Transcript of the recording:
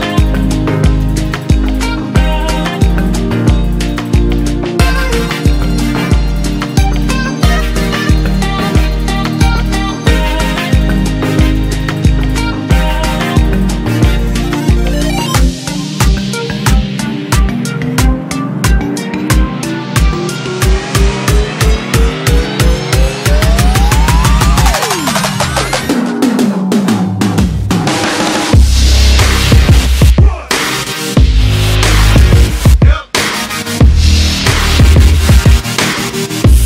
(no speech)